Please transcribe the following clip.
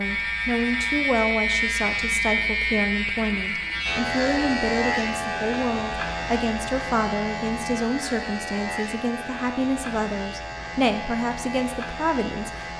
knowing too well why she sought to stifle care and employment, and feeling embittered against the whole world, against her father, against his own circumstances, against the happiness of others, nay, perhaps against the Providence